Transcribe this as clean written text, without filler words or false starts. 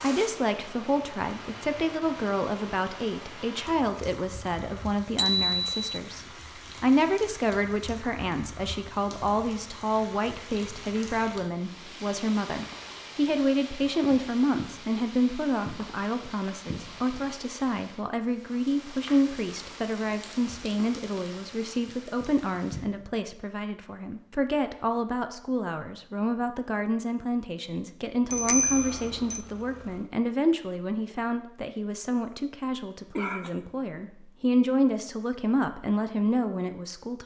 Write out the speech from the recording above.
I disliked the whole tribe, except a little girl of about 8, a child, it was said, of one of the unmarried sisters. I never discovered which of her aunts, as she called all these tall, white-faced, heavy-browed women, was her mother. He had waited patiently for months, and had been put off with idle promises, or thrust aside, while every greedy, pushing priest that arrived from Spain and Italy was received with open arms and a place provided for him. Forget all about school hours, roam about the gardens and plantations, get into long conversations with the workmen, and eventually, when he found that he was somewhat too casual to please his employer, he enjoined us to look him up and let him know when it was school time.